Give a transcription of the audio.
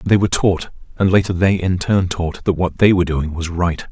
They were taught, and later they in turn taught, that what they were doing was right.